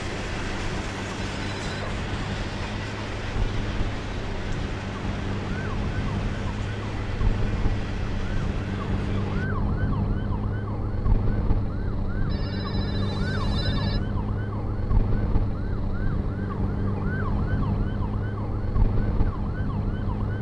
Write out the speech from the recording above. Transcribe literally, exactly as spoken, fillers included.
(no speech)